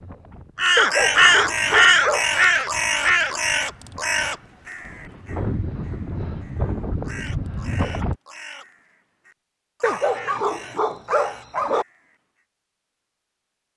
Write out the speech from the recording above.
(no speech)